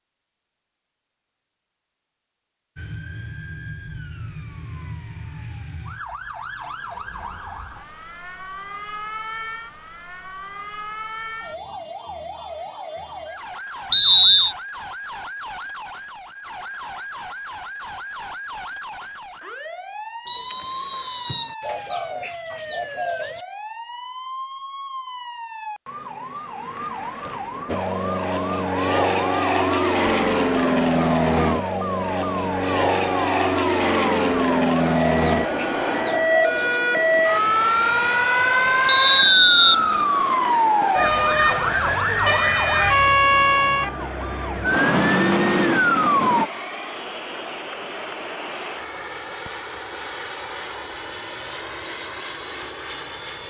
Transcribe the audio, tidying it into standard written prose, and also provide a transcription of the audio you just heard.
(no speech)